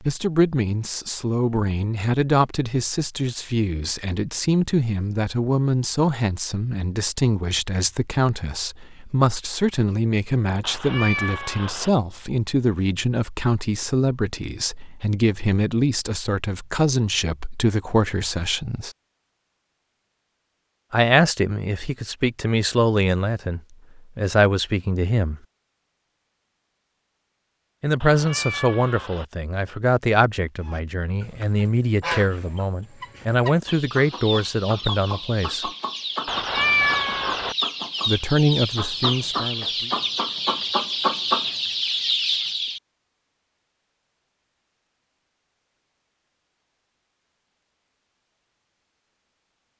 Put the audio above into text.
Mr. Bridmain's slow brain had adopted his sister's views, and it seemed to him that a woman so handsome and distinguished as the Countess must certainly make a match that might lift himself into the region of county celebrities, and give him at least a sort of cousinship to the Quarter Sessions. I asked him if he could speak to me slowly in Latin, as I was speaking to him. In the presence of so wonderful a thing, I forgot the object of my journey and the immediate care of the moment, and I went through the great doors that opened on the place. The turning of the thin scarlet